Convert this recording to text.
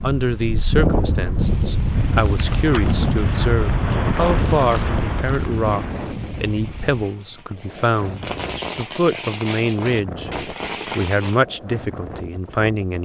Under these circumstances, I was curious to observe how far from the parent rock any pebbles could be found. At the foot of the main ridge, we had much difficulty in finding any.